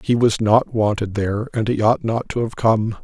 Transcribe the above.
He was not wanted there, and he ought not to have come.